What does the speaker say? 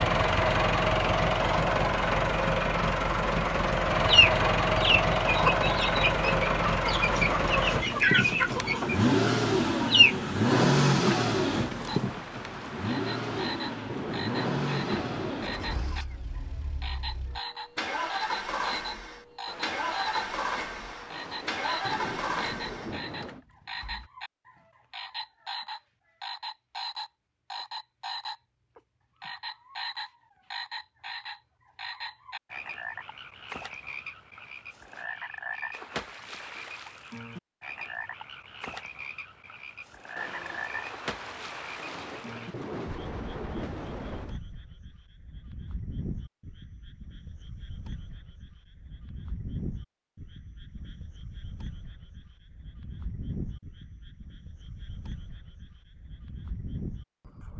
(no speech)